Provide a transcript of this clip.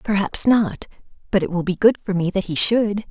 Perhaps not, but it will be good for me that he should.